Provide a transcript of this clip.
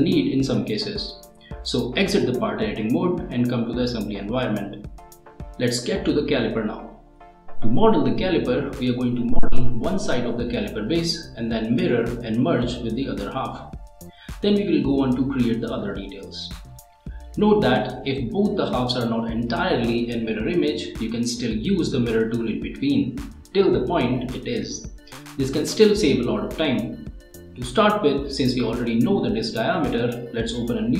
need in some cases. So exit the part editing mode and come to the assembly environment. Let's get to the caliper now. To model the caliper, we are going to model one side of the caliper base and then mirror and merge with the other half. Then we will go on to create the other details. Note that if both the halves are not entirely in mirror image, you can still use the mirror tool in between, till the point it is. This can still save a lot of time. To start with, since we already know the disc diameter, let's open a new